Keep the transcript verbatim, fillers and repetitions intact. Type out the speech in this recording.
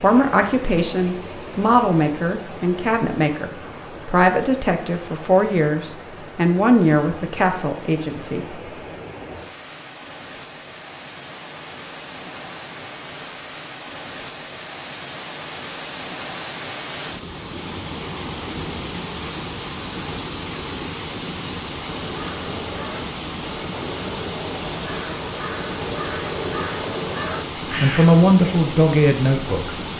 Former occupation, model maker and cabinet maker. Private detective for four years and one year with the Castle Agency. And from a wonderful dog-eared notebook